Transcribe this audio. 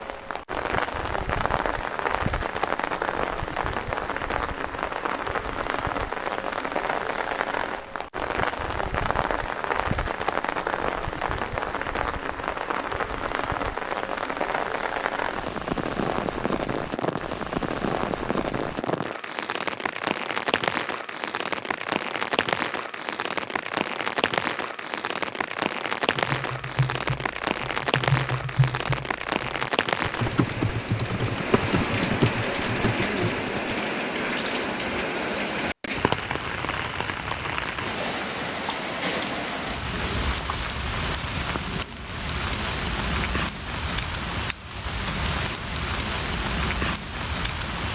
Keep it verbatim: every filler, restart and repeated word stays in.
(no speech)